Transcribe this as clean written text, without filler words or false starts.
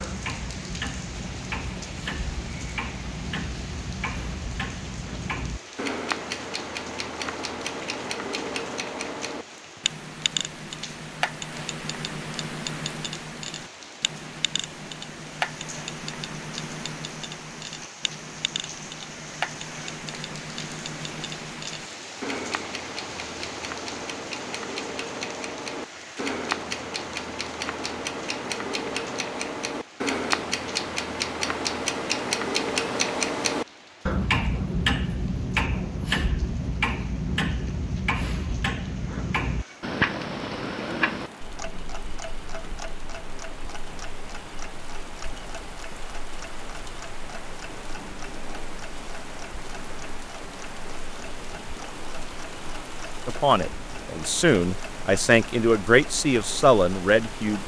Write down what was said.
Upon it, and soon I sank into a great sea of sullen, red-hued